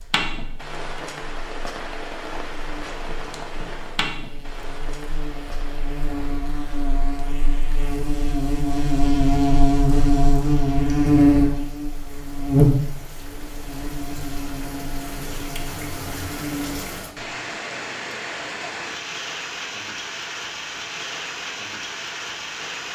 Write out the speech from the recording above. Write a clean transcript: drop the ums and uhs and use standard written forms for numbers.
(no speech)